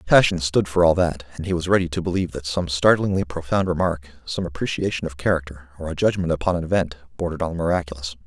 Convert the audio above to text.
Passion stood for all that, and he was ready to believe that some startlingly profound remark, some appreciation of character, or a judgment upon an event bordered on the miraculous.